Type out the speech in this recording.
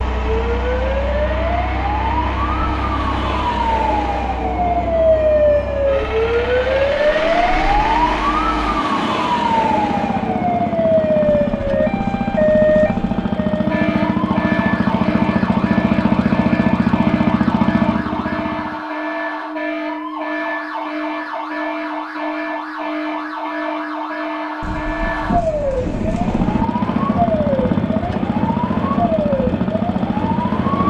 (no speech)